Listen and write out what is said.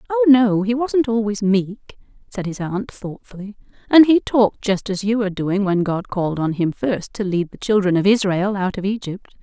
"Oh no, he wasn't always meek," said his aunt thoughtfully, "and he talked just as you are doing when God called on him first to lead the children of Israel out of Egypt.